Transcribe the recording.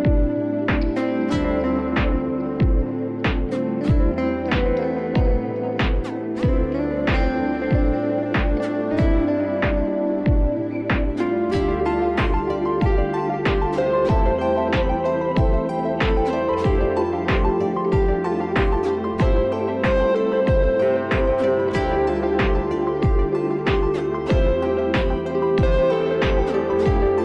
(no speech)